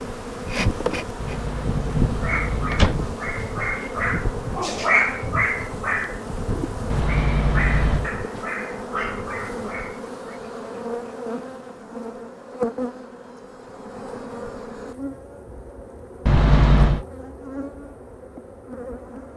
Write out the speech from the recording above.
(no speech)